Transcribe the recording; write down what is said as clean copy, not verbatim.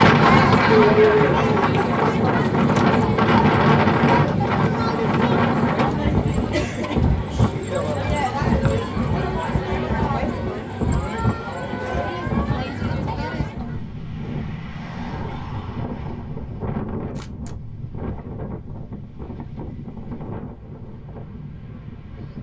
(no speech)